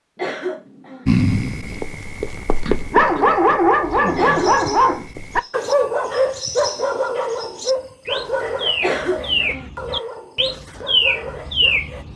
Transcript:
(no speech)